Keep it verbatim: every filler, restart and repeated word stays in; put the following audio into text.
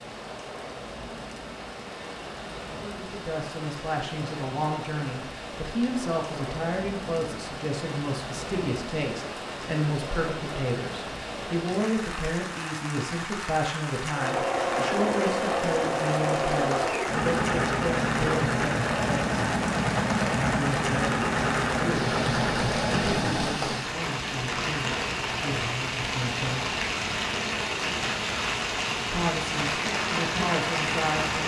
Dust and the splashings of a long journey, but he himself was attired in clothes that suggested the most fastidious taste and the most perfect of tailors. He wore with apparent ease the eccentric fashion of the time, a short waisted coat of manual patterns, and red shirts of